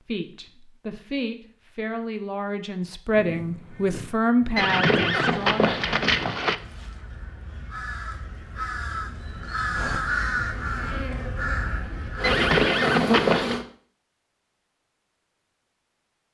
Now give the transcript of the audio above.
Feet. The feet, fairly large and spreading, with firm pads and strong...